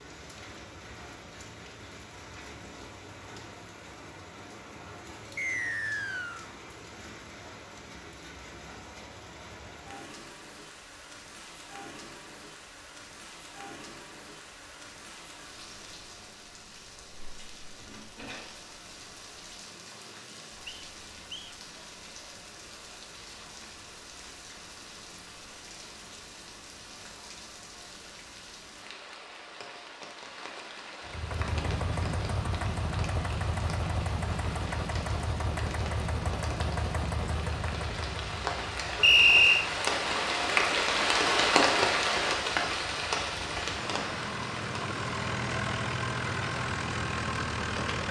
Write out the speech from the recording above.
(no speech)